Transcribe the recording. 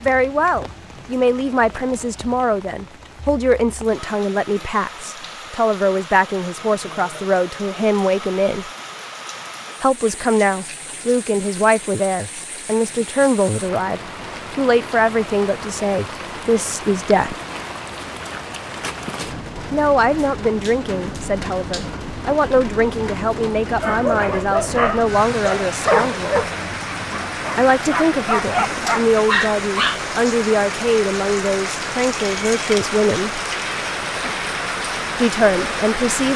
Very well. You may leave my premises tomorrow, then. Hold your insolent tongue and let me pass. Tulliver was backing his horse across the road to him wake him in. Help was come now. Luke and his wife were there, and Mr. Turnbull had arrived. Too late for everything but to say, "This is death." "No, I've not been drinking," said Tulliver. "I want no drinking to help me make up my mind, as I'll serve no longer under a scoundrel. I like to think of you there, in the old garden, under the arcade among those tranquil, virtuous women." He turned and perceived